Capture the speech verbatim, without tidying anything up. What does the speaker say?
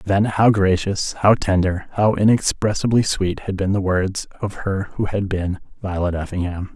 Then how gracious, how tender, how inexpressibly sweet had been the words of her who had been Violet Effingham.